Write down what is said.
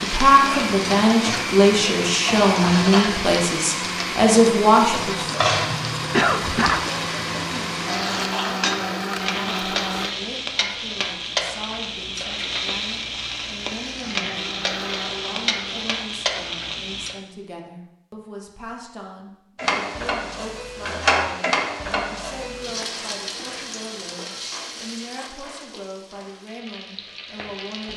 Half of the vanished glaciers shone in many places, as if washed with together. It was passed on by the oak front by the Mariposa Grove by the Raymond and Wawona